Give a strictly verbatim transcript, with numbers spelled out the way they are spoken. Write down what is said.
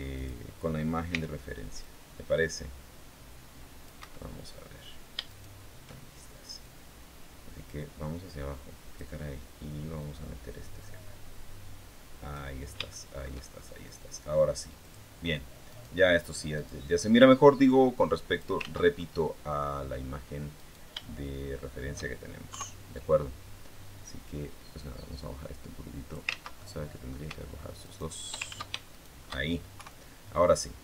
eh, con la imagen de referencia. ¿Me parece? Vamos a ver. Ahí estás. Así que vamos hacia abajo. Qué caray. Y vamos a meter este hacia acá. Ahí estás, ahí estás, ahí estás. Ahora sí. Bien. Ya esto sí, ya se mira mejor, digo, con respecto, repito, a la imagen de referencia que tenemos. ¿De acuerdo? Así que, pues nada, vamos a bajar este un poquitito. Saben que tendría que bajar esos dos. Ahí. Ahora sí.